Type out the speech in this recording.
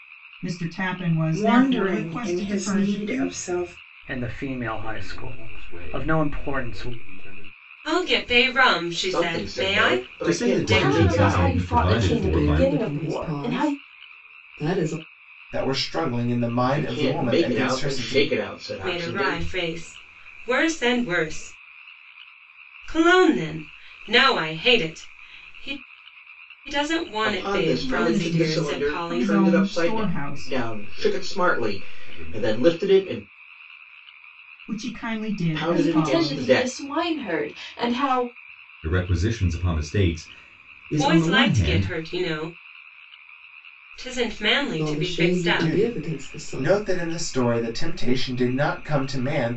Mr. Tappan was wandering in his need of self. In the female high school, of no importance. I'll get Bay rum, she said. May I? To say the dangers of how you fought the king at the beginning of the war, and how that were struggling in the mind of the woman against her shake it out, said made a wry face. Worse and worse. Cologne, then. No, I hate it. He doesn't want it, babe, Phronsie dear, said Polly. Turned it upside down, shook it smartly, and then lifted it and which he kindly did. How did it get to the swineherd, and how the requisitions upon the states is boys like to get hurt, you know. 'Tisn't manly to be fixed up. Note that in the story the temptation did not come to man